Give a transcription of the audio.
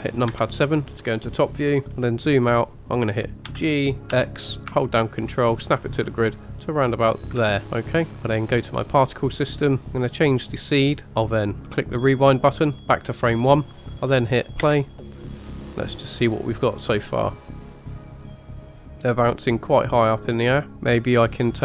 hit numpad 7 to go into top view, and then zoom out. I'm going to hit G, X, hold down Control, snap it to the grid to around about there. Okay, I then go to my particle system. I'm going to change the seed. I'll then click the rewind button back to frame 1. I'll then hit play. Let's just see what we've got so far. They're bouncing quite high up in the air. Maybe I can